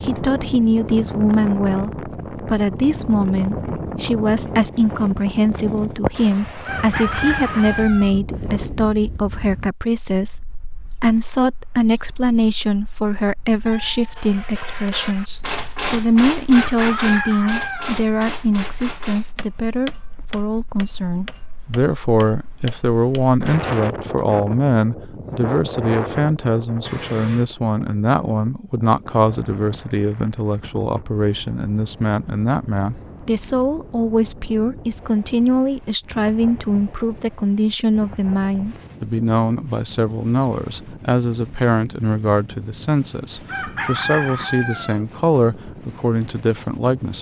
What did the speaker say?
He thought he knew this woman well, but at this moment she was as incomprehensible to him as if he had never made a study of her caprices and sought an explanation for her ever-shifting expressions. For the more intelligent beings there are in existence, the better for all concerned. Therefore, if there were one intellect for all men, the diversity of phantasms which are in this one and that one would not cause a diversity of intellectual operation in this man and that man. The soul, always pure, is continually striving to improve the condition of the mind, to be known by several knowers, as is apparent in regard to the senses. For several see the same color according to different likenesses.